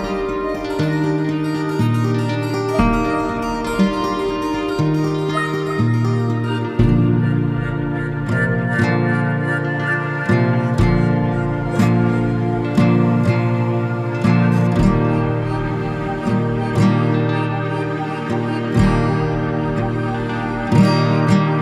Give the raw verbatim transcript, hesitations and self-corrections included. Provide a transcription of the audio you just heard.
(no speech)